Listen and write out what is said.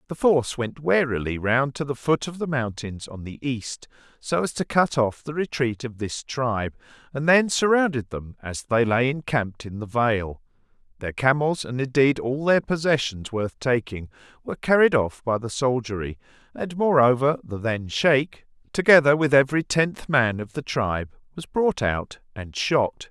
The force went warily round to the foot of the mountains on the east, so as to cut off the retreat of this tribe, and then surrounded them as they lay encamped in the vale. Their camels, and indeed all their possessions worth taking, were carried off by the soldiery, and moreover the then sheikh, together with every 10th man of the tribe, was brought out and shot.